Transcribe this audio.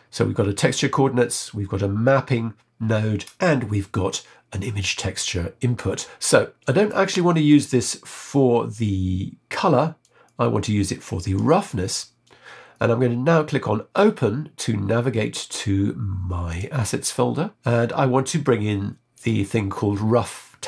So we've got a texture coordinates, we've got a mapping node, and we've got an image texture input. So I don't actually want to use this for the color. I want to use it for the roughness. And I'm going to now click on Open to navigate to my assets folder. And I want to bring in the thing called rough